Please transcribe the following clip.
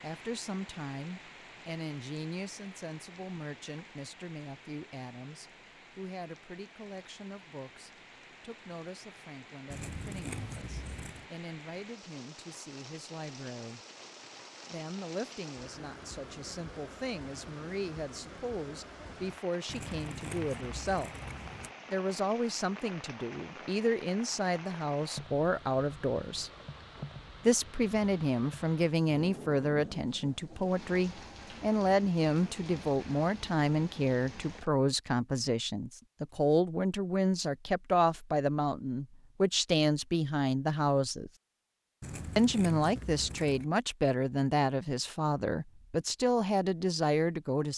After some time, an ingenious and sensible merchant, Mr. Matthew Adams, who had a pretty collection of books, took notice of Franklin at the printing office and invited him to see his library. Then the lifting was not such a simple thing as Marie had supposed before she came to do it herself. There was always something to do, either inside the house or out of doors. This prevented him from giving any further attention to poetry and led him to devote more time and care to prose compositions. The cold winter winds are kept off by the mountain, which stands behind the houses. Benjamin liked this trade much better than that of his father, but still had a desire to go to